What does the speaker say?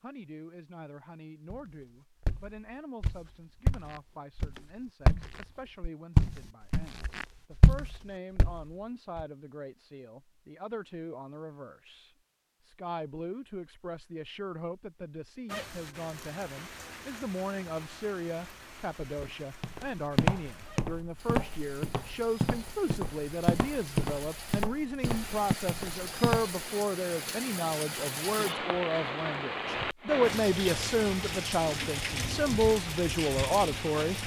Honeydew is neither honey nor dew, but an animal substance given off by certain insects, especially when hunted by ants. The first named on one side of the Great Seal, the other two on the reverse. Sky blue, to express the assured hope that the deceased has gone to heaven, is the mourning of Syria, Cappadocia, and Armenia. During the first year, shows conclusively that ideas develop and reasoning processes occur before there is any knowledge of words or of language. Though it may be assumed that the child thinks in symbols, visual or auditory,